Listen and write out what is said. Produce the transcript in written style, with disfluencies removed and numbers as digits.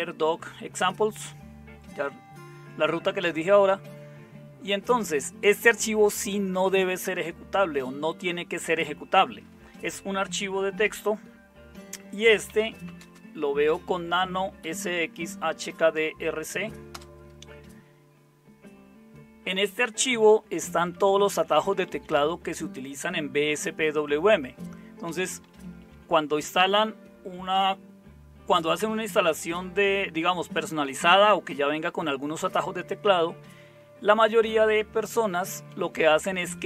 Doc examples, la ruta que les dije ahora. Y entonces este archivo sí no debe ser ejecutable o no tiene que ser ejecutable. Es un archivo de texto y este lo veo con nano sxhkdrc. En este archivo están todos los atajos de teclado que se utilizan en BSPWM. Entonces, cuando hacen una instalación digamos personalizada o que ya venga con algunos atajos de teclado, la mayoría de personas lo que hacen es que